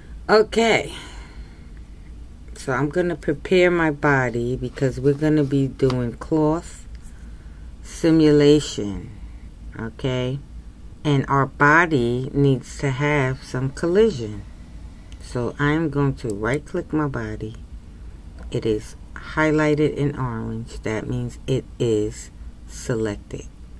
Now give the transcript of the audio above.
Okay, so I'm going to prepare my body because we're going to be doing cloth simulation, okay? And our body needs to have some collision. So I'm going to right click my body. It is highlighted in orange. That means it is selected.